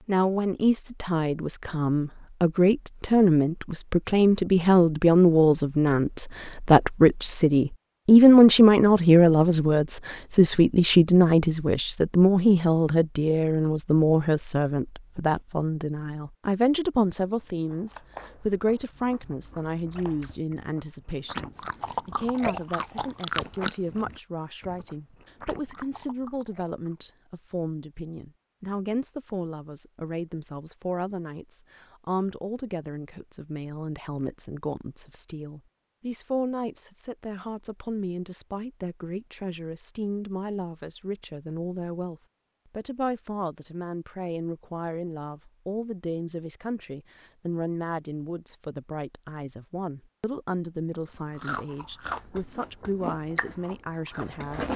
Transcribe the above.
Now when Eastertide was come, a great tournament was proclaimed to be held beyond the walls of Nantes, that rich city. Even when she might not hear a lover's words, so sweetly she denied his wish, that the more he held her dear, and was the more her servant, for that fond denial. I ventured upon several themes with a greater frankness than I had used in Anticipations. I came out of that second effort guilty of much rash writing, but with a considerable development of formed opinion. Now against the 4 lovers arrayed themselves 4 other knights, armed all together in coats of mail and helmets and gauntlets of steel. These 4 knights had set their hearts upon me, and despite their great treasure esteemed my love as richer than all their wealth. Better by far that a man pray and require in love all the dames of his country, than run mad in woods for the bright eyes of one. Little under the middle side and age, with such blue eyes as many Irishmen have,